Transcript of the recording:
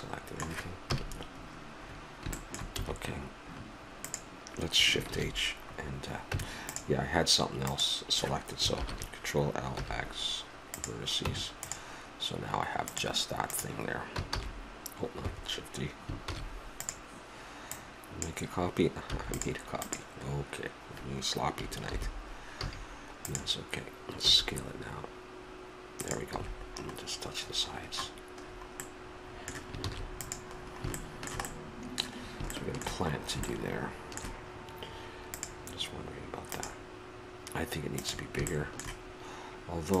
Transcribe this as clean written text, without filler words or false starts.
Select anything. Okay. Let's Shift H, and yeah, I had something else selected, so Control LX vertices. So now I have just that thing there. Oh no, Shift D. Make a copy. I made a copy. Okay, I'm being sloppy tonight. That's okay. Let's scale it now. There we go. And just touch the sides. So we got a plant to do there. Just wondering about that. I think it needs to be bigger. Although